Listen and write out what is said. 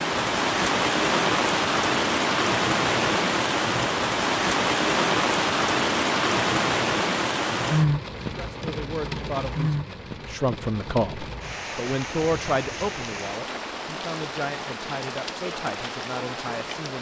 That's where they were at the bottom. Shrunk from the call. But when Thor tried to open the wallet, he found the giant had tied it up so tight he could not untie a single